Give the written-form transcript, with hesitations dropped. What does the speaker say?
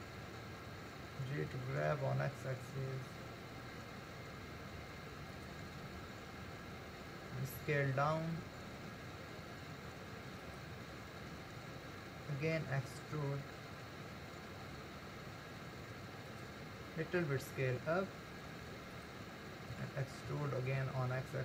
G to grab on x-axis, and scale down, again extrude, little bit scale up, and extrude again on x-axis.